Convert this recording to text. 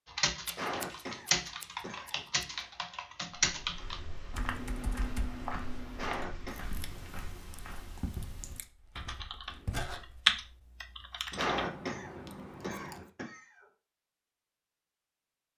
(no speech)